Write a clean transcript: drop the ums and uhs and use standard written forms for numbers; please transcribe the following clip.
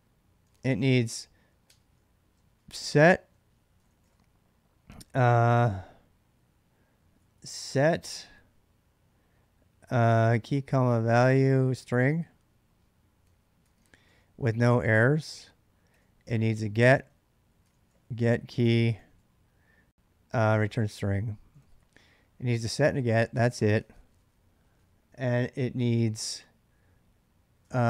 it needs set key comma value string with no errors. It needs a get key return string. It needs a set and a get. That's it. And it needs